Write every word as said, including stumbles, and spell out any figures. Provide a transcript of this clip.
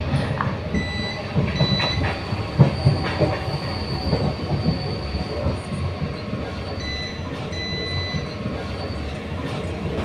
(no speech)